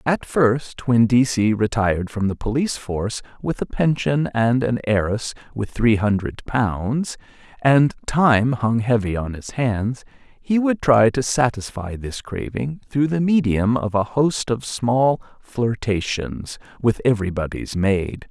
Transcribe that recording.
At first, when DC retired from the police force with a pension and an heiress with £300, and time hung heavy on his hands, he would try to satisfy this craving through the medium of a host of small flirtations with everybody's maid.